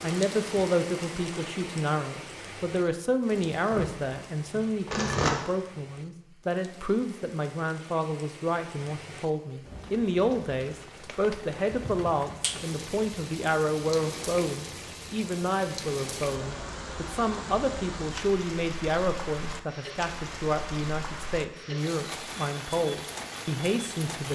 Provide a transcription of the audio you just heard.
I never saw those little people shooting arrows, but there are so many arrows there and so many pieces of broken ones that it proves that my grandfather was right in what he told me. In the old days, both the head of the lance and the point of the arrow were of bone, even knives were of bone, but some other people surely made the arrow points that are scattered throughout the United States and Europe, I'm told. He hastened to the